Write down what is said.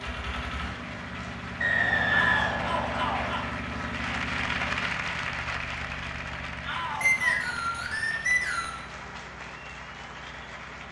(no speech)